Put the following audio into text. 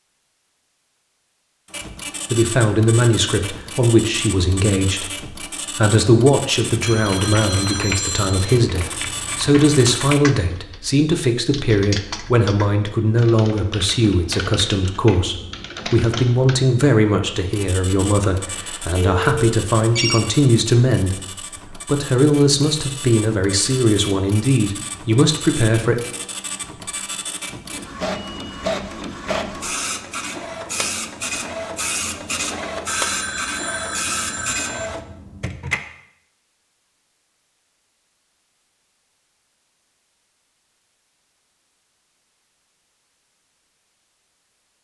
to be found in the manuscript on which she was engaged. And as the watch of the drowned man indicates the time of his death, so does this final date seem to fix the period when her mind could no longer pursue its accustomed course. We have been wanting very much to hear of your mother, and are happy to find she continues to mend. But her illness must have been a very serious one indeed. You must prepare for it.